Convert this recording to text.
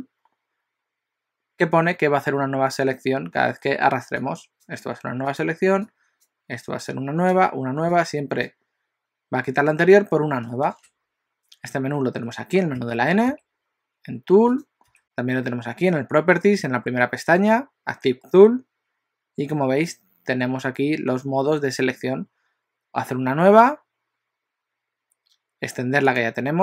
que pone que va a hacer una nueva selección cada vez que arrastremos. Esto va a ser una nueva selección, esto va a ser una nueva, siempre va a quitar la anterior por una nueva. Este menú lo tenemos aquí, el menú de la N, en Tool, también lo tenemos aquí en el Properties, en la primera pestaña, Active Tool, y como veis tenemos aquí los modos de selección, hacer una nueva, extender la que ya tenemos,